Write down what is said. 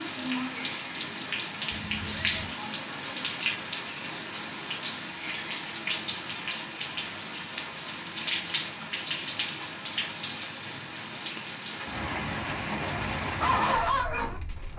(no speech)